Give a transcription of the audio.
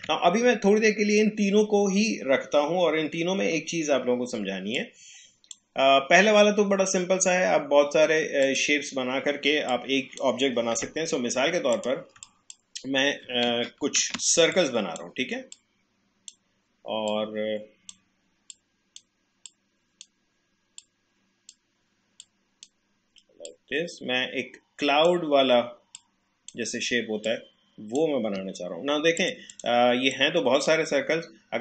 अभी मैं थोड़ी देर के लिए इन तीनों को ही रखता हूं और इन तीनों में एक चीज आप लोगों को समझानी है। पहले वाला तो बड़ा सिंपल सा है, आप बहुत सारे शेप्स बना करके आप एक ऑब्जेक्ट बना सकते हैं। सो मिसाल के तौर पर मैं कुछ सर्कल्स बना रहा हूं, ठीक है, और मैं एक क्लाउड वाला जैसे शेप होता है वो मैं बनाना चाह रहा हूँ ना। देखें ये हैं तो बहुत सारे सर्कल्स,